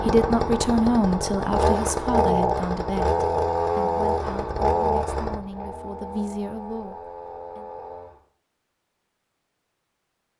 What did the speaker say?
He did not return home till after his father had gone to bed, and went out early next morning before the vizier awoke.